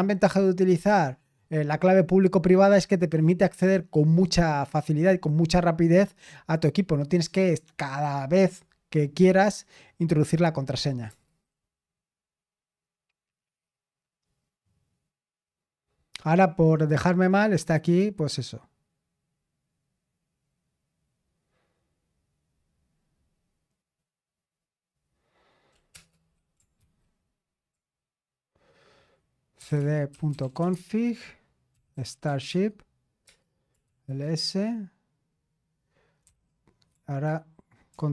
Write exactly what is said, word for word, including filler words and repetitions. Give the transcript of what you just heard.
La ventaja de utilizar eh, la clave público-privada es que te permite acceder con mucha facilidad y con mucha rapidez a tu equipo. No tienes que cada vez que quieras introducir la contraseña. Ahora, por dejarme mal, está aquí, pues eso. cd.config starship ls. Ahora